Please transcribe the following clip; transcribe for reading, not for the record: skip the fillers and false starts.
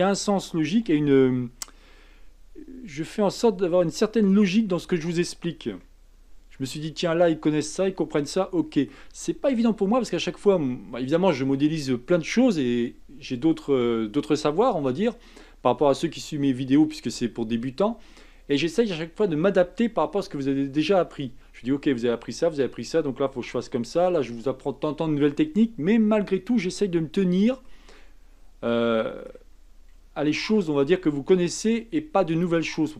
Il y a un sens logique et je fais en sorte d'avoir une certaine logique dans ce que je vous explique. Je me suis dit, tiens, là, ils connaissent ça, ils comprennent ça, ok. C'est pas évident pour moi parce qu'à chaque fois, évidemment, je modélise plein de choses et j'ai d'autres savoirs, on va dire, par rapport à ceux qui suivent mes vidéos puisque c'est pour débutants. Et j'essaye à chaque fois de m'adapter par rapport à ce que vous avez déjà appris. Je dis, ok, vous avez appris ça, donc là, il faut que je fasse comme ça. Là, je vous apprends tant de nouvelles techniques, mais malgré tout, j'essaye de me tenir à les choses, on va dire, que vous connaissez et pas de nouvelles choses.